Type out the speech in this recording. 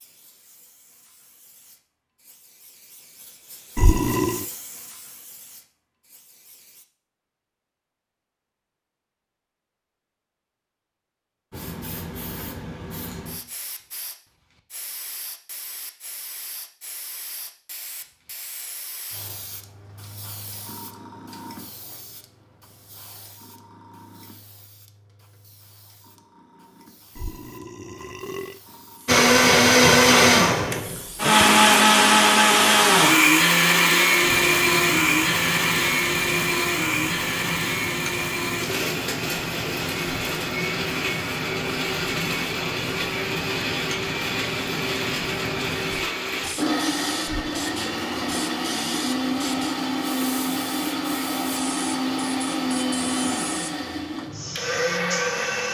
(no speech)